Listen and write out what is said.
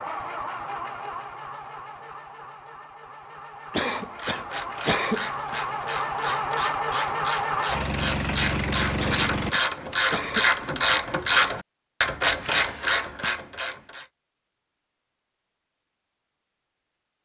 (no speech)